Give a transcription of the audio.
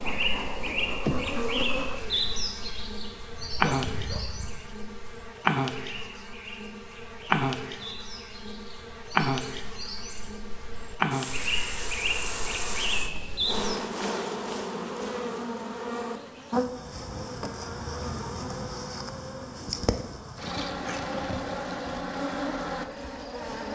(no speech)